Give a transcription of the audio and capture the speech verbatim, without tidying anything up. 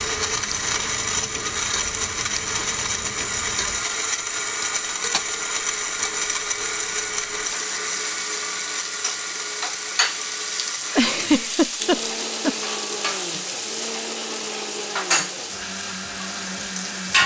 (no speech)